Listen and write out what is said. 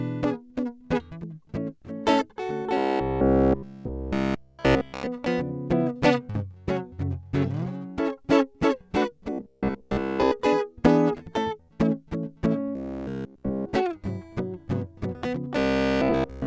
(no speech)